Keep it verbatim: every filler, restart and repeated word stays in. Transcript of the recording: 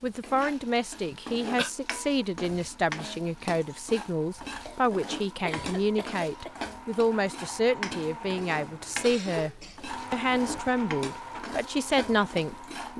With the foreign domestic, he has succeeded in establishing a code of signals by which he can communicate, with almost a certainty of being able to see her. Her hands trembled, but she said nothing,